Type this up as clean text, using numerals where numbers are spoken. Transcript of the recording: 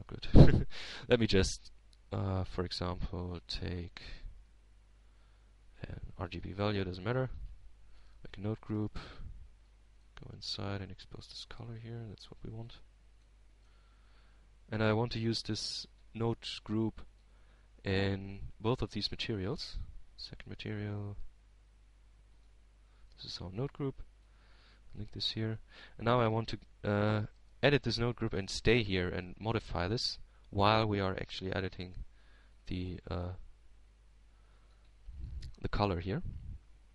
good. Let me just, for example, take an RGB value, doesn't matter. Make a node group, go inside and expose this color here, that's what we want. And I want to use this node group in both of these materials. Second material, this is our node group, link this here. And now I want to edit this node group and stay here and modify this while we are actually editing the color here.